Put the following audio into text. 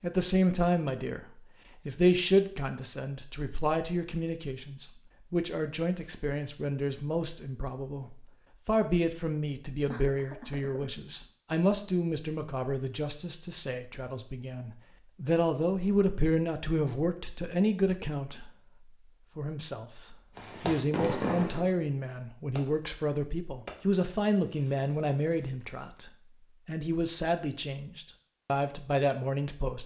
At the same time, my dear, if they should condescend to reply to your communications, which our joint experience renders most improbable, far be it from me to be a barrier to your wishes. "I must do Mr. Micawber the justice to say," Traddles began, "that although he would appear not to have worked to any good account for himself, he is a most untiring man when he works for other people. He was a fine looking man when I married him, Trot, and he was sadly changed. Arrived by that morning's post.